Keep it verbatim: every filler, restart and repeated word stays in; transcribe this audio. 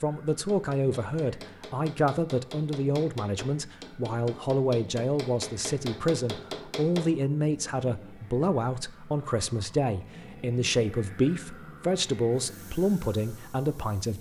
From the talk I overheard, I gathered that under the old management, while Holloway Jail was the city prison, all the inmates had a blowout on Christmas Day, in the shape of beef, vegetables, plum pudding and a pint of